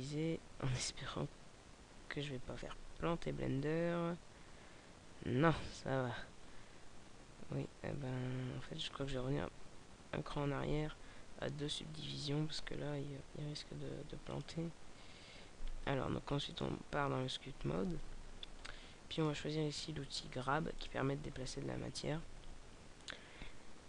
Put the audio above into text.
En espérant que je vais pas faire planter Blender. Non, ça va. Oui, en fait, je crois que je vais revenir un cran en arrière à 2 subdivisions parce que là, il risque de planter. Alors, donc ensuite, on part dans le sculpt mode. Puis on va choisir ici l'outil grab qui permet de déplacer de la matière.